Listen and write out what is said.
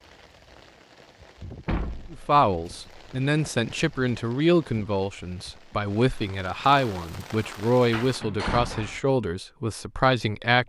fouls, and then sent Chipper into real convulsions by whiffing at a high one, which Roy whistled across his shoulders with surprising accuracy.